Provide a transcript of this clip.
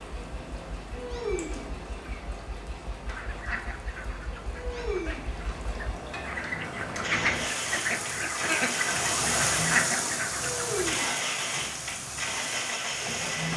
(no speech)